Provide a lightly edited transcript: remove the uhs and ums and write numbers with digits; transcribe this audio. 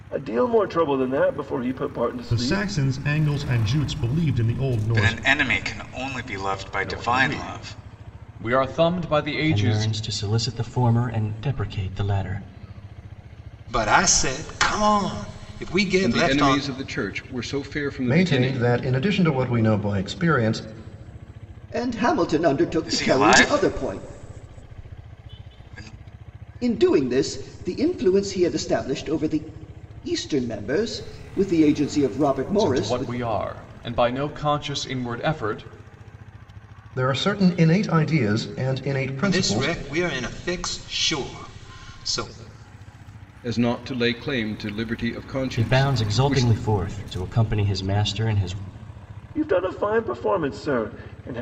A deal more trouble than that before he put Barton to sleep. The Saxons, Angles, and Jutes believed in the Old Norse. That an enemy can only be loved by divine love. We are thumbed by the ages. And yearns to solicit the former and deprecate the latter. But I said, come on. If we get left on... The enemies of the church were so fair from the beginning. Maintained that, in addition to what we know by experience... And Hamilton undertook to carry the other point. In doing this, the influence he had established over the Eastern members, with the agency of Robert Morris... So what we are, and by no conscious inward effort... There are certain innate ideas and innate principles... In this wreck, we are in a fix, sure. So... As not to lay claim to liberty of conscience. He bounds exultingly forth to accompany his master and his... You've done a fine performance, sir. And